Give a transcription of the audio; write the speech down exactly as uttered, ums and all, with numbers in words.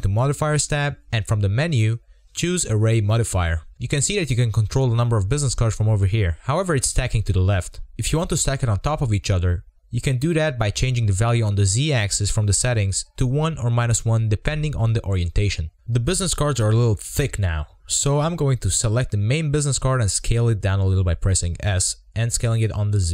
the Modifiers tab, and from the menu, choose Array Modifier. You can see that you can control the number of business cards from over here. However, it's stacking to the left. If you want to stack it on top of each other, you can do that by changing the value on the Z-axis from the settings to one or minus one depending on the orientation. The business cards are a little thick now, so I'm going to select the main business card and scale it down a little by pressing S and scaling it on the Z.